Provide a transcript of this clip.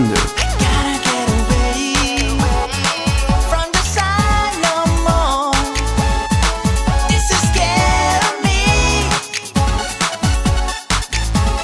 (no speech)